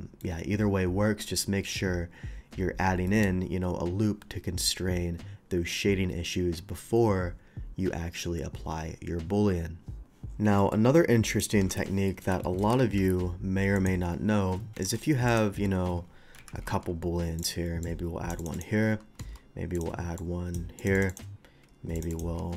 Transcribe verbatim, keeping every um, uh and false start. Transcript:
yeah, either way works. Just make sure you're adding in, you know, a loop to constrain those shading issues before you actually apply your Boolean. Now, another interesting technique that a lot of you may or may not know is if you have, you know, a couple Booleans here, maybe we'll add one here, maybe we'll add one here, maybe we'll